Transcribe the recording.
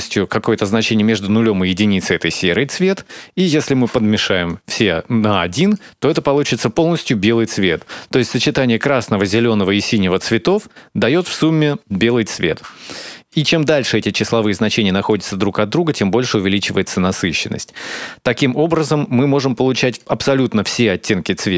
какое-то значение между нулем и единицей, это серый цвет. И если мы подмешаем все на 1, то это получится полностью белый цвет. То есть сочетание красного, зеленого и синего цветов дает в сумме белый цвет. И чем дальше эти числовые значения находятся друг от друга, тем больше увеличивается насыщенность. Таким образом, мы можем получать абсолютно все оттенки цвета.